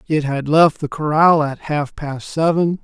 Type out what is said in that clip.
It had left the corral at 7:30.